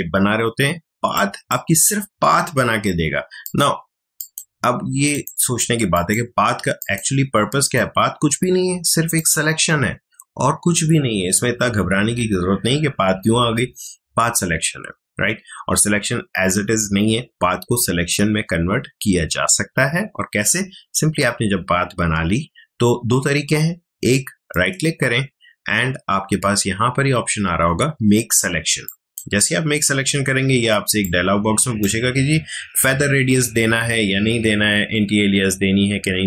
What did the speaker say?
बना रहे होते हैं, पाथ आपकी सिर्फ पाथ बना के देगा ना। अब ये सोचने की बात है कि पाथ का एक्चुअली पर्पस क्या है। पाथ कुछ भी नहीं है, सिर्फ एक सिलेक्शन है और कुछ भी नहीं है। इसमें इतना घबराने की जरूरत नहीं कि पाथ क्यों आ गई, पाथ सिलेक्शन है, राइट। और सिलेक्शन एज इट इज नहीं है, पाथ को सिलेक्शन में कन्वर्ट किया जा सकता है। और कैसे? सिंपली आपने जब पाथ बना ली तो दो तरीके हैं, एक राइट क्लिक करें एंड आपके पास यहां पर ही ऑप्शन आ रहा होगा मेक सिलेक्शन। जैसे आप मेक सिलेक्शन करेंगे ये आपसे एक डायलॉग बॉक्स में पूछेगा कि जी फेदर रेडियस देना है या नहीं देना है, एंटी एलियास देनी है कि नहीं